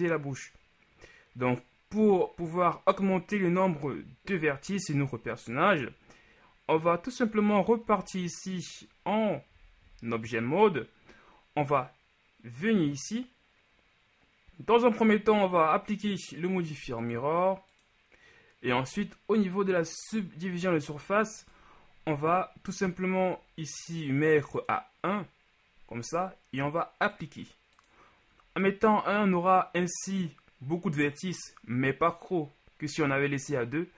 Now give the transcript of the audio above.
la bouche. Donc, pour pouvoir augmenter le nombre de vertices et nouveaux personnages, on va tout simplement repartir ici en objet mode. On va venir ici. Dans un premier temps, on va appliquer le modifier mirror. Et ensuite, au niveau de la subdivision de surface, on va tout simplement ici mettre à 1, comme ça, et on va appliquer. En mettant 1, on aura ainsi beaucoup de vertices, mais pas trop que si on avait laissé à 2.